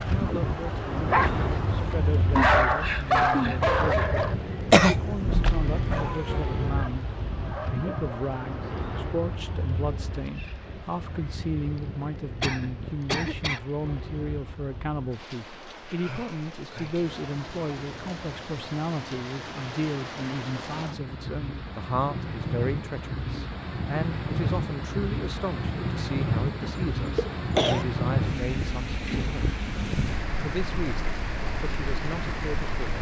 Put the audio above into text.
Zover deze week performance conduct for the first round. Vehicle dragged, scorched and blood-stained, half conceding it might have been an accumulation of raw material for a cannibal feast. A department is to those it employs a complex personality with ideals and even thoughts of its own. The heart is very treacherous, and it is often truly astonishing to see how it deceives us when we desire to gain some success. For this reason, that she does not appear before